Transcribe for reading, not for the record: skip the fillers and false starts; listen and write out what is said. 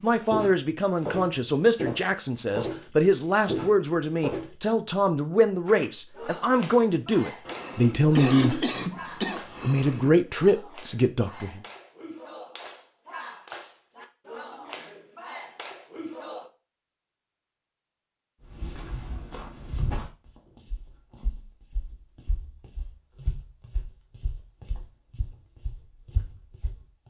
My father has become unconscious, so Mr. Jackson says, but his last words were to me, tell Tom to win the race, and I'm going to do it. They tell me you made a great trip to get Dr. Henry.